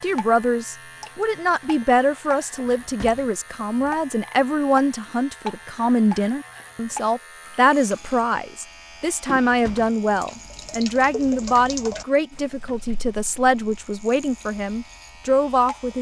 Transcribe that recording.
Dear brothers, would it not be better for us to live together as comrades and everyone to hunt for the common dinner? Himself, that is a prize. This time I have done well, and dragging the body with great difficulty to the sledge which was waiting for him, drove off with his